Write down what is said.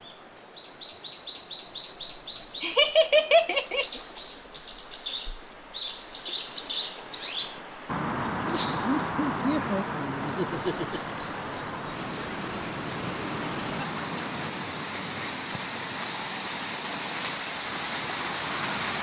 (no speech)